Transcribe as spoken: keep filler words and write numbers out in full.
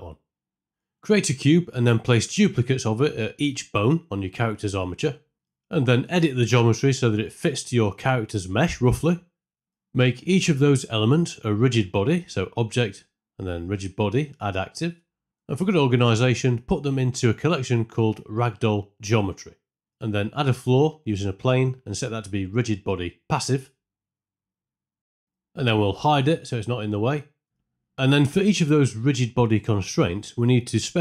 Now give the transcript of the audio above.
on. Create a cube and then place duplicates of it at each bone on your character's armature, and then edit the geometry so that it fits to your character's mesh roughly. Make each of those elements a rigid body, so object and then rigid body, add active. And for good organisation, put them into a collection called Ragdoll Geometry. And then add a floor using a plane and set that to be rigid body passive. And then we'll hide it so it's not in the way. And then for each of those rigid body constraints, we need to specify